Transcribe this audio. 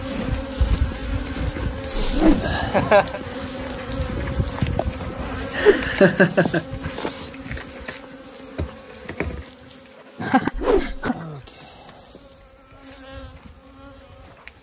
Okay.